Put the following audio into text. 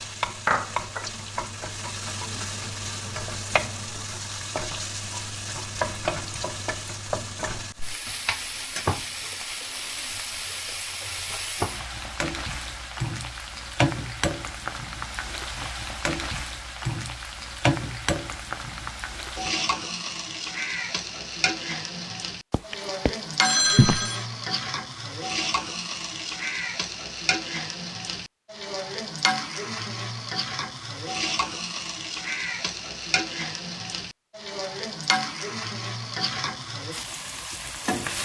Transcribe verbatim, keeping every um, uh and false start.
(no speech)